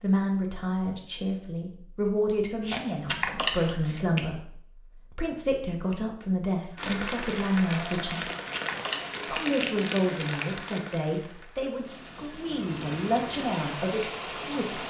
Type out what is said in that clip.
The man retired cheerfully, rewarded for many a night of broken slumber. Prince Victor got up from the desk and proffered Lanyard the cheque. On this revolving note, said they would squeeze a luncheon hour of exquisite